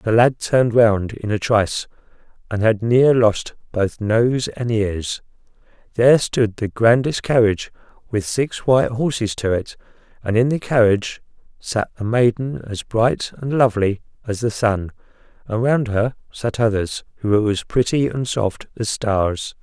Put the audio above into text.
The lad turned round in a trice, and had near lost both nose and ears. There stood the grandest carriage, with 6 white horses to it, and in the carriage sat a maiden as bright and lovely as the sun, and round her sat others, who were as pretty and soft as stars.